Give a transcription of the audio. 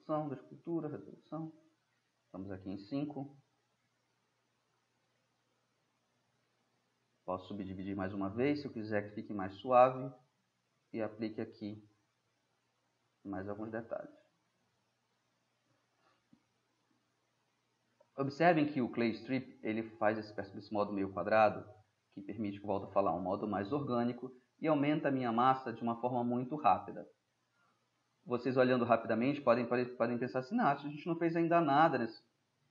Da escultura, resolução. Estamos aqui em 5. Posso subdividir mais uma vez, se eu quiser que fique mais suave. E aplique aqui mais alguns detalhes. Observem que o Clay Strip ele faz esse modo meio quadrado, que permite, que volto a falar, um modo mais orgânico e aumenta a minha massa de uma forma muito rápida. Vocês olhando rapidamente podem pensar assim, não, a gente não fez ainda nada